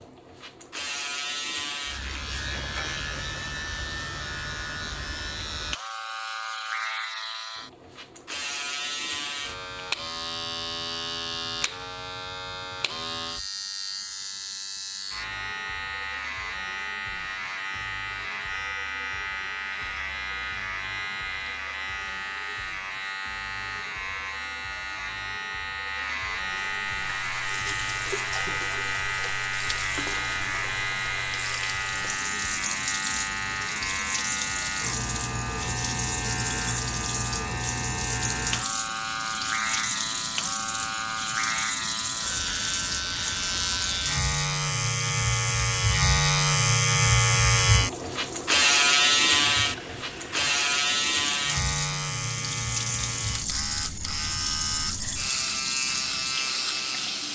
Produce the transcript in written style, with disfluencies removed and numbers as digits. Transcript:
(no speech)